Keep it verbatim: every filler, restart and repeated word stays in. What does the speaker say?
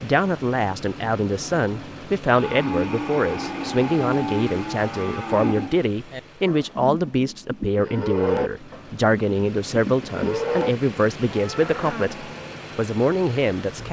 Down at last and out in the sun, we found Edward before us, swinging on a gate and chanting a farmyard ditty in which all the beasts appear in due order, jargoning into several tongues, and every verse begins with the couplet. Was a morning hymn that's